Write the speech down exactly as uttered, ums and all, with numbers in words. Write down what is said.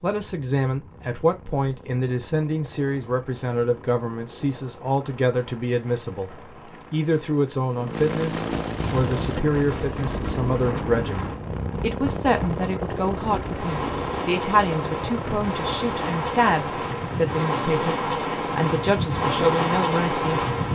Let us examine at what point in the descending series representative government ceases altogether to be admissible, either through its own unfitness or the superior fitness of some other regimen. It was certain that it would go hot with him. The Italians were too prone to shoot and stab, said the newspapers, and the judges were showing no mercy.